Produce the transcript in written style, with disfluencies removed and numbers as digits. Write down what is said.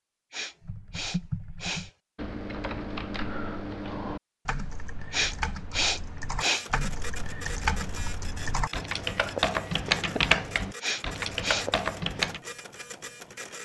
(no speech)